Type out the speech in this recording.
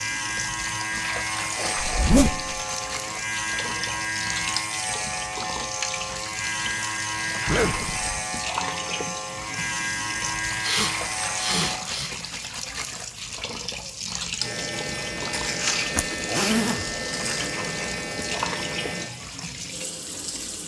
(no speech)